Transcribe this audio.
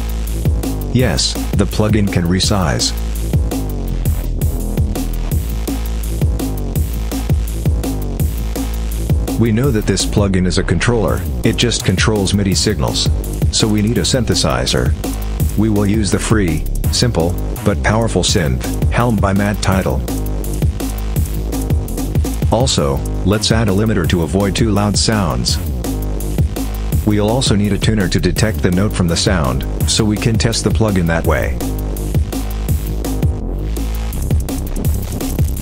Yes, the plugin can resize. We know that this plugin is a controller, it just controls MIDI signals. So we need a synthesizer. We will use the free, simple, but powerful synth, Helm by Mad Title. Also, let's add a limiter to avoid too loud sounds. We'll also need a tuner to detect the note from the sound, so we can test the plugin that way.